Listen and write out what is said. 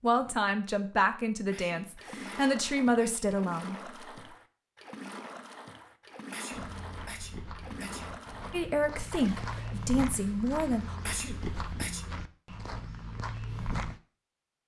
while Time jumped back into the dance, and the tree mother stood alone. What did Eric think of dancing more than...